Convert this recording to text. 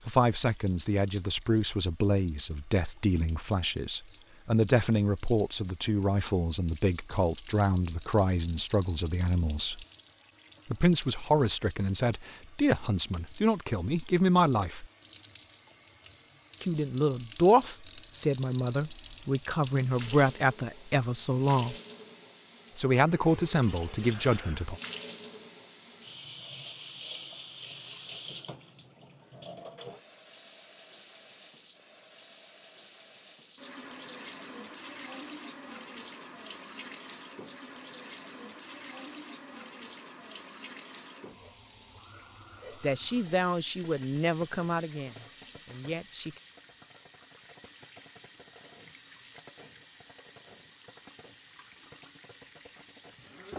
For 5 seconds the edge of the spruce was a blaze of death-dealing flashes, and the deafening reports of the 2 rifles and the big Colt drowned the cries and struggles of the animals. The prince was horror-stricken and said, "Dear huntsman, do not kill me, give me my life." "Cute little dwarf," said my mother, recovering her breath after ever so long. So we had the court assembled to give judgment upon. That she vowed she would never come out again, and yet she...